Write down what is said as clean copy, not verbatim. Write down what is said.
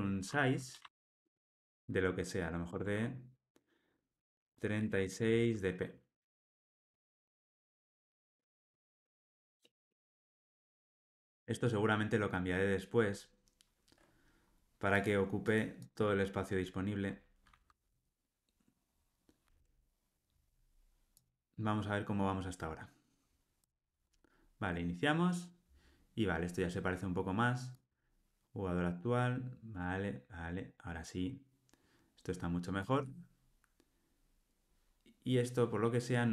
un size de lo que sea, a lo mejor de 36 dp. Esto seguramente lo cambiaré después para que ocupe todo el espacio disponible. Vamos a ver cómo vamos hasta ahora. Vale, iniciamos. Y vale, esto ya se parece un poco más. Jugador actual. Vale, ahora sí. Esto está mucho mejor. Y esto, por lo que sea,